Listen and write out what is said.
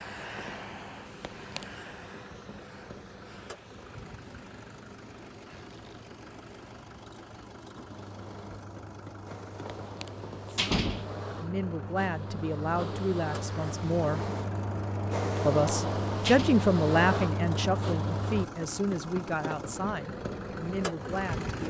Men were glad to be allowed to relax once more. Of us, judging from the laughing and shuffling of feet as soon as we got outside, the men were glad to be